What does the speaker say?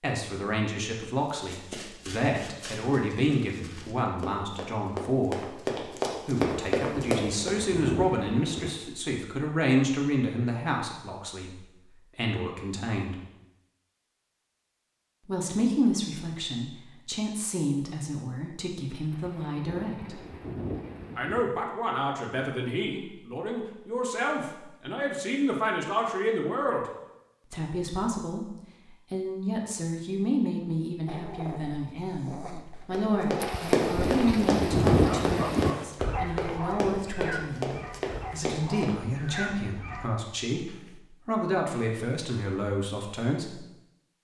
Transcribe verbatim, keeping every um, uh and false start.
As for the Rangership of Locksley, that had already been given to one Master John Ford, who would take up the duties so soon as Robin and Mistress Fitzooth could arrange to render him the house at Locksley, and all it contained. Whilst making this reflection, chance seemed, as it were, to give him the lie direct. I know but one archer better than he, Loring, yourself, and I have seen the finest archery in the world. It's happy as possible, and yet, sir, you may make me even happier than I am. My lord, I have already made another two and I am well worth trying. Is it indeed my young champion? Asked she, rather doubtfully at first in her low, soft tones.